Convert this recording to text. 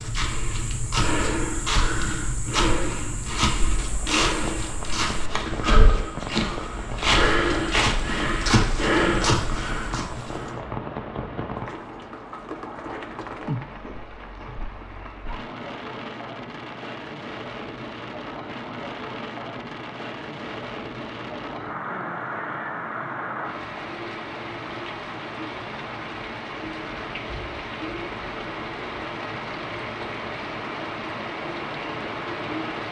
(no speech)